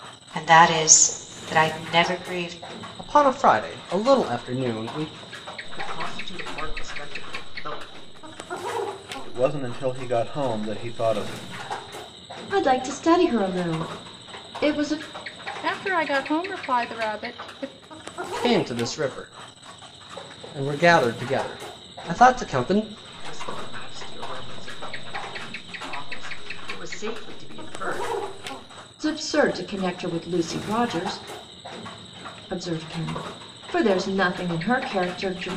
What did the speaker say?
And that is that I never grieved. Upon a Friday, a little after noon, we could constitute a remarkable spectacle. It wasn't until he got home that he thought of it. I'd like to study her a little. It was After I got home, replied the rabbit, came to this river, and were gathered together. I thought to count them. It was safely to be inferred. It's absurd to connect her with Lucy Rogers, observed Karen, for there's nothing in her character